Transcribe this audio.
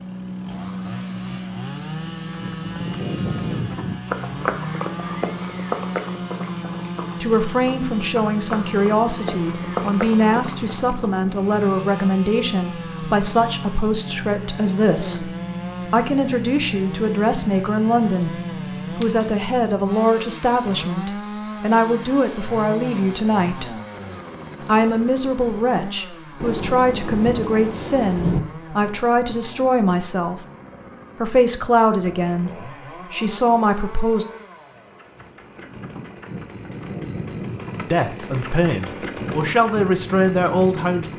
To refrain from showing some curiosity on being asked to supplement a letter of recommendation by such a postscript as this, I can introduce you to a dressmaker in London who is at the head of a large establishment, and I will do it before I leave you tonight. I am a miserable wretch who has tried to commit a great sin. I have tried to destroy myself. Her face clouded again. She saw my proposal. Death and pain, or shall they restrain their old hound